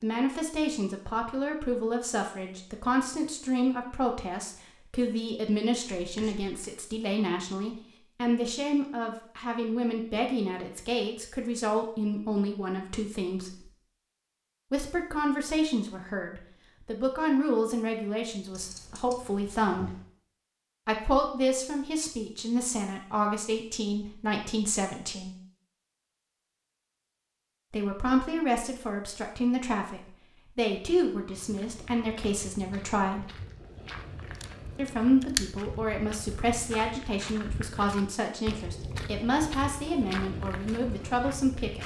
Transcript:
The manifestations of popular approval of suffrage, the constant stream of protests to the administration against its delay nationally, and the shame of having women begging at its gates could result in only one of two things. Whispered conversations were heard. The book on rules and regulations was hopefully thumbed. I quote this from his speech in the Senate, August 18, 1917. They were promptly arrested for obstructing the traffic. They, too, were dismissed and their cases never tried. From the people, or it must suppress the agitation which was causing such interest. It must pass the amendment or remove the troublesome picket.